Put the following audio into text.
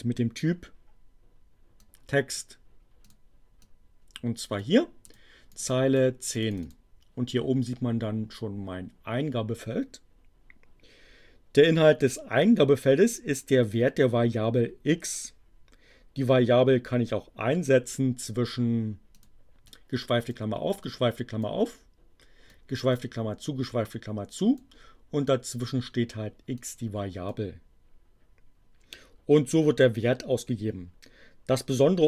mit dem Typ Text. Und zwar hier, Zeile 10. Und hier oben sieht man dann schon mein Eingabefeld. Der Inhalt des Eingabefeldes ist der Wert der Variable x. Die Variable kann ich auch einsetzen zwischen geschweifte Klammer auf, geschweifte Klammer auf, geschweifte Klammer zu, geschweifte Klammer zu. Und dazwischen steht halt x, die Variable. Und so wird der Wert ausgegeben. Das Besondere